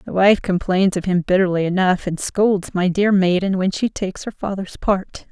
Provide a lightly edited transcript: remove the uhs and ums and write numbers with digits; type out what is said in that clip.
The wife complains of him bitterly enough, and scolds my dear maiden when she takes her father's part.